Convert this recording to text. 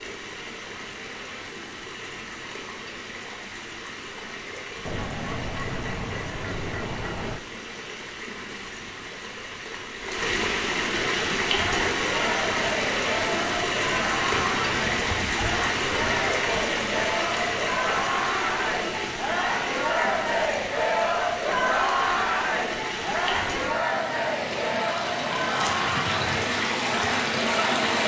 (no speech)